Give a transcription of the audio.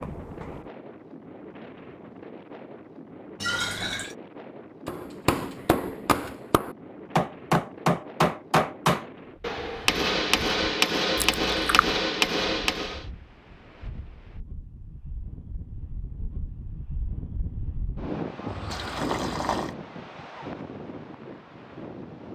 (no speech)